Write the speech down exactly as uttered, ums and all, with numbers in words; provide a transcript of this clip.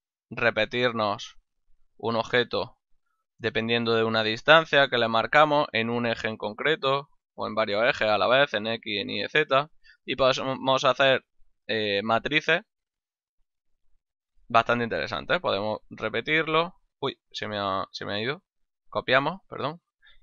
repetirnos un objeto dependiendo de una distancia que le marcamos en un eje en concreto o en varios ejes a la vez, en X, en Y, Z, y podemos hacer eh, matrices bastante interesantes. Podemos repetirlo. Uy, se me ha, se me ha ido. Copiamos, perdón.